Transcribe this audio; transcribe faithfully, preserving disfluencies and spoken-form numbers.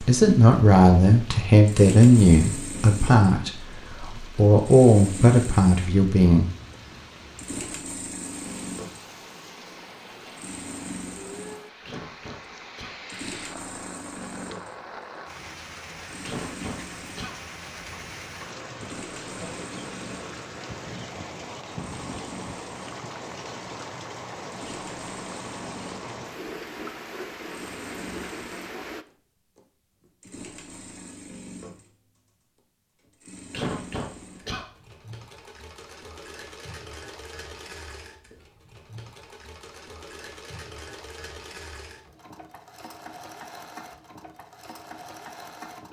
Is it not rather to have that in you, a part, or all but a part of your being?